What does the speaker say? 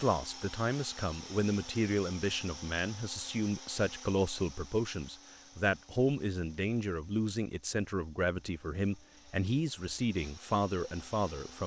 At last the time has come when the material ambition of man has assumed such colossal proportions that home is in danger of losing its center of gravity for him, and he is receding farther and farther from